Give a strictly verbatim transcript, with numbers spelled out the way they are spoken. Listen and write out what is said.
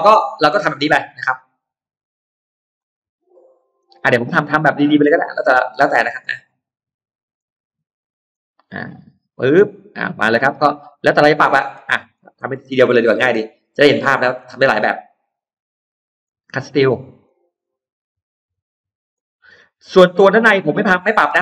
ก็เราก็ทำแบบนี้ไปนะครับอ่ะเดี๋ยวผมทำทำแบบดีๆไปเลยก็ได้แล้วแต่แล้วแต่นะครับนะอ่าปึ๊บอ่ามาเลยครับก็แล้วแต่เราจะปรับอะอ่ะทำเป็นทีเดียวไปเลยดีกว่าง่ายดีจะได้เห็นภาพแล้วทำได้หลายแบบคัสติลส่วนตัวด้านในผมไม่พับไม่ปรับนะ